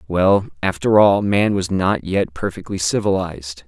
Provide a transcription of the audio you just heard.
Well, after all, man was not yet perfectly civilized.